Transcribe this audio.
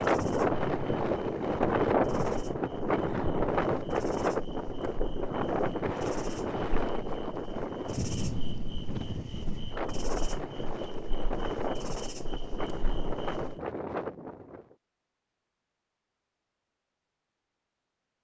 (no speech)